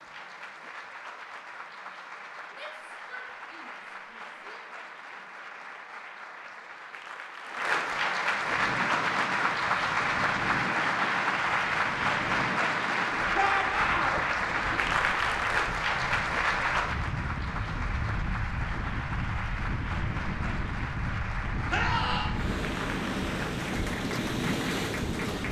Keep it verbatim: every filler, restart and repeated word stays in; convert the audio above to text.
(no speech)